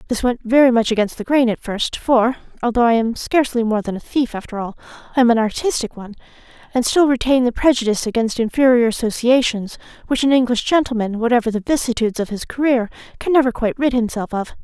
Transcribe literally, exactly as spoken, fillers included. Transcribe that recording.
This went very much against the grain at first, for, although I am scarcely more than a thief after all, I am an artistic one, and still retain the prejudice against inferior associations, which an English gentleman, whatever the vicissitudes of his career, can never quite rid himself of.